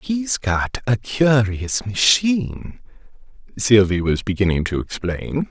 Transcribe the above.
He's got a curious machine," Sylvie was beginning to explain,